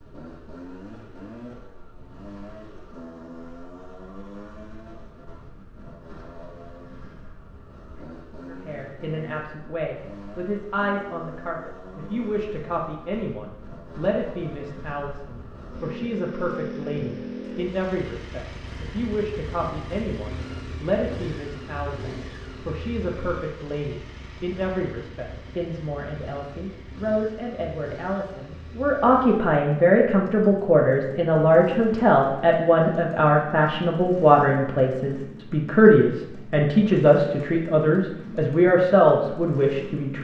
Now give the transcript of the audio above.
In an absent way, with his eyes on the carpet. If you wish to copy anyone, let it be Miss Allison, for she is a perfect lady, in every respect. If you wish to copy anyone, let it be Miss Allison, for she is a perfect lady, in every respect. Dinsmore and Elsie, Rose and Edward Allison, were occupying very comfortable quarters in a large hotel at one of our fashionable watering places. To be courteous, and teaches us to treat others as we ourselves would wish to be treated.